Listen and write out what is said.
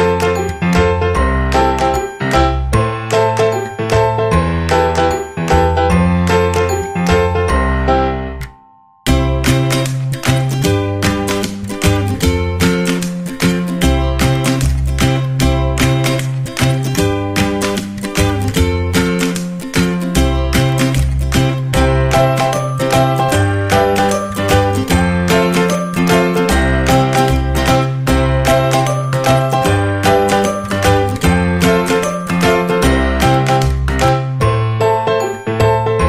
(no speech)